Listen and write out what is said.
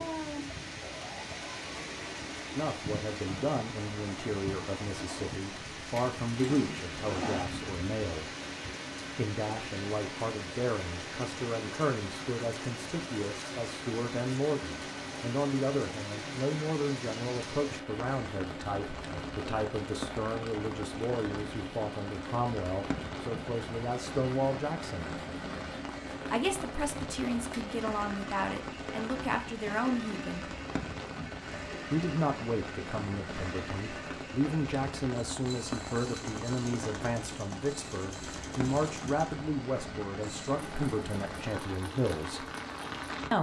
Enough what had been done in the interior of Mississippi, far from the reach of telegraphs or mail. In dash and light-hearted daring, Custer and Kearny stood as conspicuous as Stuart and Morgan, and on the other hand, no Northern general approached the Roundhead type, the type of the stern religious warriors who fought under Cromwell so closely as Stonewall Jackson. I guess the Presbyterians could get along without it, and look after their own heathen. We did not wait the coming of Pemberton. Leaving Jackson as soon as he heard of the enemy's advance from Vicksburg, he marched rapidly westward and struck Pemberton at Champion Hills.